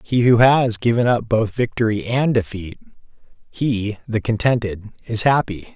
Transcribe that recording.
He who has given up both victory and defeat, he, the contented, is happy.